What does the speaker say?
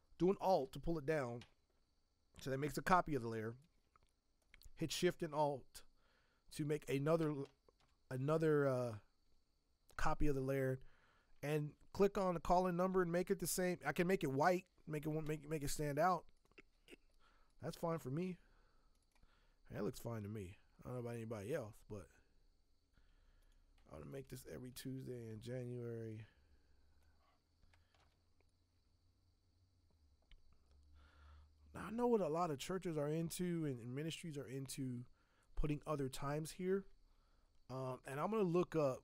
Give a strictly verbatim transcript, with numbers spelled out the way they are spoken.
do an Alt to pull it down. So that makes a copy of the layer. Hit Shift and Alt to make another another uh, copy of the layer, and click on the call-in number and make it the same. I can make it white, make it make make it stand out. That's fine for me. That looks fine to me. I don't know about anybody else, but I'm gonna make this every Tuesday in January. Now, I know what a lot of churches are into and, and ministries are into, putting other times here. Um, and I'm going to look up